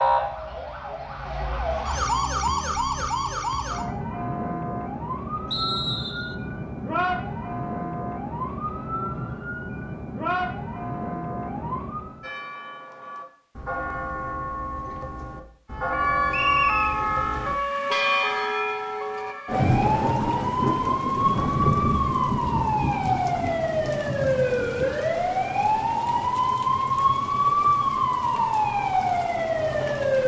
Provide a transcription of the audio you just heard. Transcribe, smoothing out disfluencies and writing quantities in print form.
(no speech)